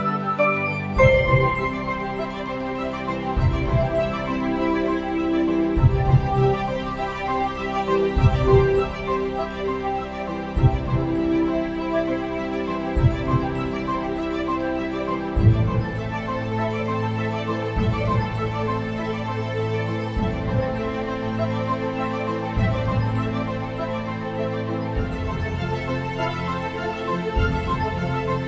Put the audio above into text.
(no speech)